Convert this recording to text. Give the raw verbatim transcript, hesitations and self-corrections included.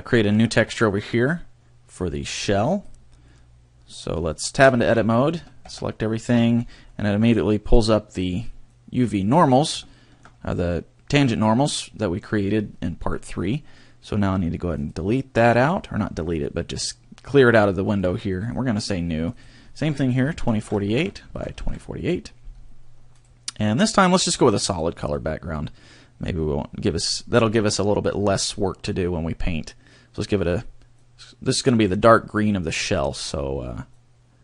Create a new texture over here for the shell. So let's tab into edit mode, select everything, and it immediately pulls up the U V normals, uh, the tangent normals that we created in part three. So now I need to go ahead and delete that out, or not delete it, but just clear it out of the window here. And we're going to say new. Same thing here, twenty forty-eight by twenty forty-eight. And this time let's just go with a solid color background. Maybe we won't give us, that'll give us a little bit less work to do when we paint. So let's give it a, this is going to be the dark green of the shell, so uh,